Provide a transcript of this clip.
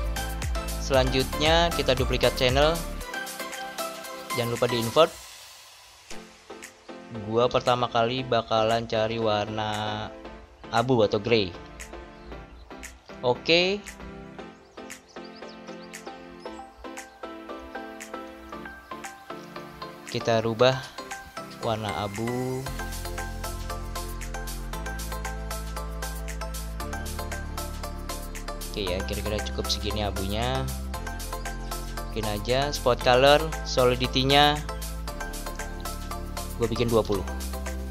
Selanjutnya kita duplikat channel, jangan lupa di invert. Gua pertama kali bakalan cari warna abu atau grey. Oke. Kita rubah warna abu. Oke ya, kira-kira cukup segini abunya. Bikin aja spot color, solidity-nya gue bikin 20.